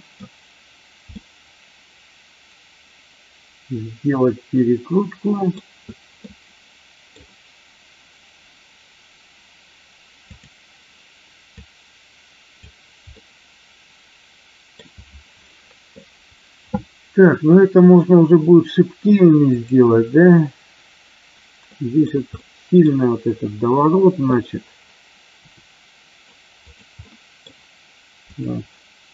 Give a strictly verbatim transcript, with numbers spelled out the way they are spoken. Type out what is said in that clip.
сделать перекрутку. Так, ну это можно уже будет шипками сделать, да? Здесь вот сильный вот этот доворот, значит. Вот.